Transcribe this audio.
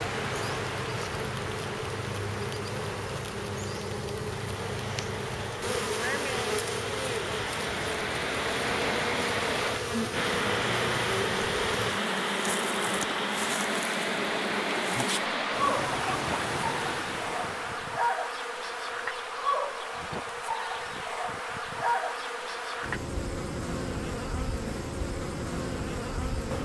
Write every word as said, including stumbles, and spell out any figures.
(no speech)